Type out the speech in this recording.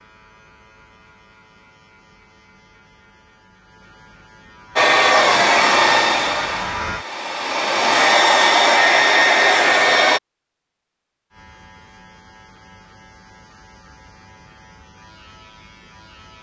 (no speech)